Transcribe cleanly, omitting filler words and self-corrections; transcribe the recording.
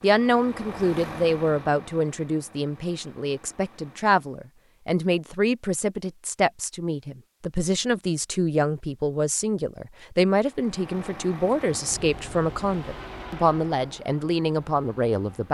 The unknown concluded they were about to introduce the impatiently expected traveler, and made 3 precipitate steps to meet him. The position of these 2 young people was singular. They might have been taken for 2 boarders escaped from a convent. Upon the ledge, and leaning upon the rail of the